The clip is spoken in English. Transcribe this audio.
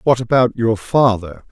What about your father?